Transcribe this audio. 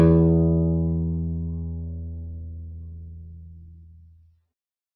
(no speech)